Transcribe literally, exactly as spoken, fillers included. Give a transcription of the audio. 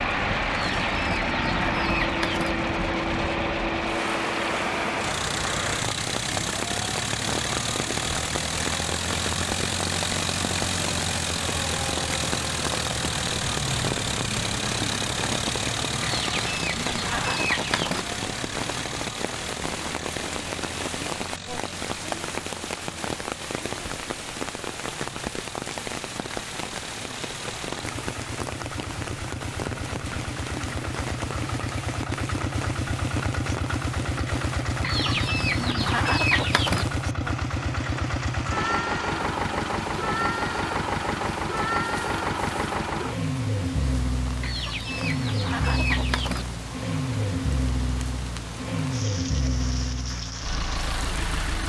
(no speech)